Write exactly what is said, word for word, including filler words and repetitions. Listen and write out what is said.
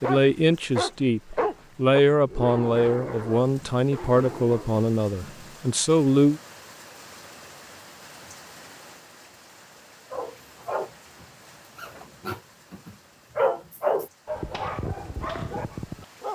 It lay inches deep, layer upon layer of one tiny particle upon another, and so loose.